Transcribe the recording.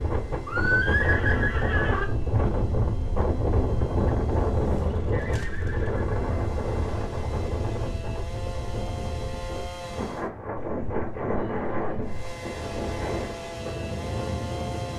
(no speech)